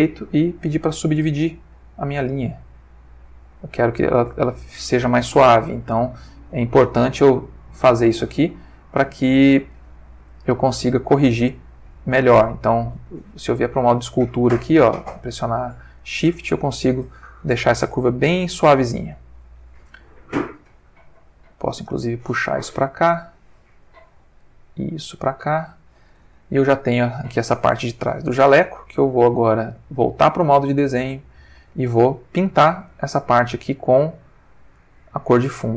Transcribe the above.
e pedir para subdividir a minha linha. Eu quero que ela seja mais suave, então é importante eu fazer isso aqui para que eu consiga corrigir melhor. Então, se eu vier para o modo de escultura aqui, ó, pressionar Shift, eu consigo deixar essa curva bem suavezinha. Posso inclusive puxar isso para cá, e isso para cá, e eu já tenho aqui essa parte de trás do jaleco, que eu vou agora voltar para o modo de desenho e vou pintar essa parte aqui com a cor de fundo.